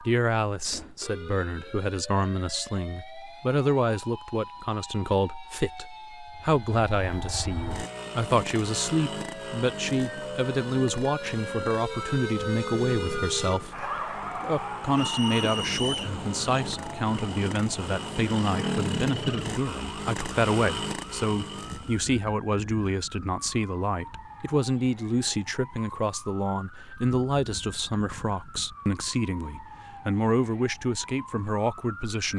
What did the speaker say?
"Dear Alice," said Bernard, who had his arm in a sling, but otherwise looked what Conniston called fit. "How glad I am to see you. I thought she was asleep, but she evidently was watching for her opportunity to make away with herself." Conniston made out a short and concise account of the events of that fatal night for the benefit of the girl. "I took that away, so you see how it was Julius did not see the light." It was indeed Lucy tripping across the lawn in the lightest of summer frocks, exceedingly, and moreover wished to escape from her awkward position